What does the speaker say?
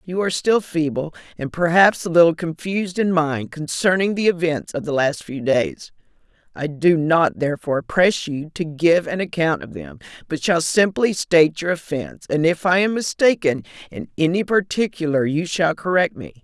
You are still feeble and perhaps a little confused in mind concerning the events of the last few days. I do not, therefore, press you to give an account of them, but shall simply state your offense, and if I am mistaken in any particular, you shall correct me.